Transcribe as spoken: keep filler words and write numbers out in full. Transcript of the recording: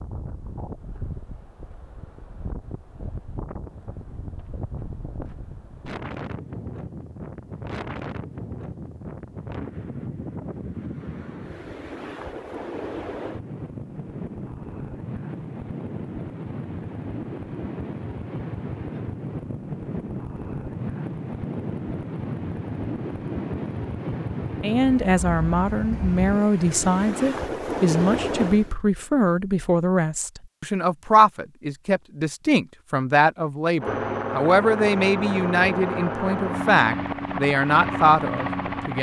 And as our modern marrow decides it, is much to be preferred before the rest. The notion of profit is kept distinct from that of labor. However they may be united in point of fact, they are not thought of